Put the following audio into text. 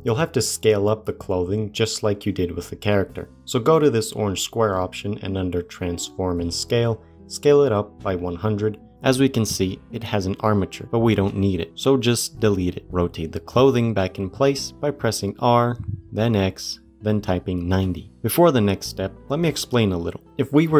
you'll have to scale up the clothing just like you did with the character. So go to this orange square option and under transform and scale it up by 100. As we can see, it has an armature, but we don't need it, so just delete it. Rotate the clothing back in place by pressing R, then X, then typing 90. Before the next step, let me explain a little. If we were